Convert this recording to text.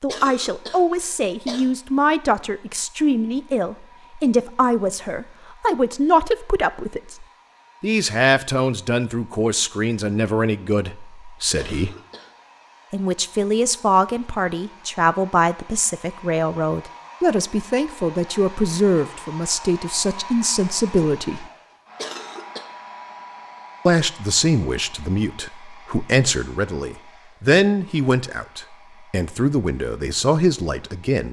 though I shall always say he used my daughter extremely ill, and if I was her, I would not have put up with it." "These half-tones done through coarse screens are never any good," said he. In which Phileas Fogg and party travel by the Pacific Railroad. "Let us be thankful that you are preserved from a state of such insensibility," flashed the same wish to the mute, who answered readily. Then he went out, and through the window they saw his light again